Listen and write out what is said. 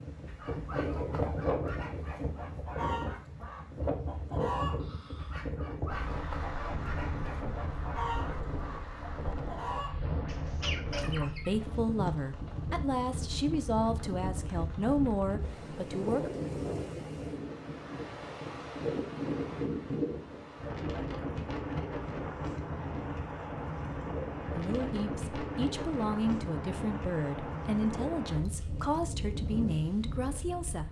Your faithful lover. At last, she resolved to ask help no more, but to work. The little heaps, each belonging to a different bird, and intelligence caused her to be named Graciosa.